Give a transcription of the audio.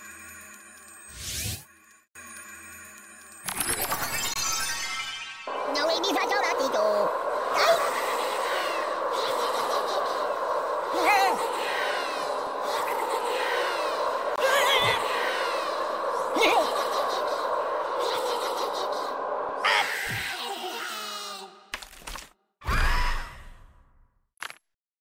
(no speech)